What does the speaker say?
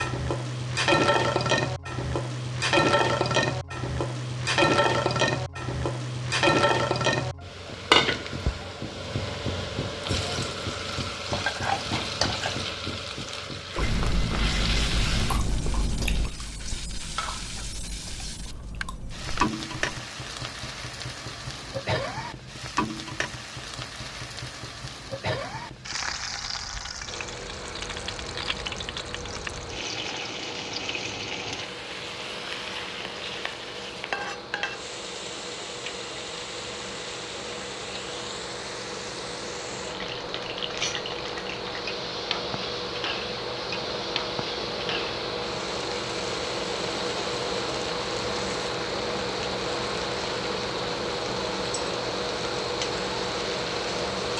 (no speech)